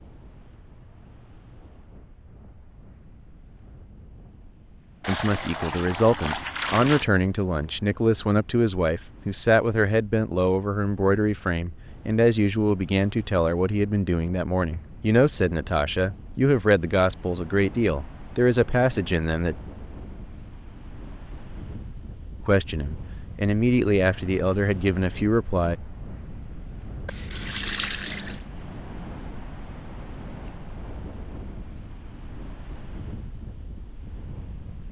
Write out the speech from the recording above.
must equal the resultant. On returning to lunch, Nicholas went up to his wife, who sat with her head bent low over her embroidery frame, and as usual began to tell her what he had been doing that morning. "You know," said Natasha, "you have read the Gospels a great deal. There is a passage in them that questioned him, and immediately after the elder had given a few replies,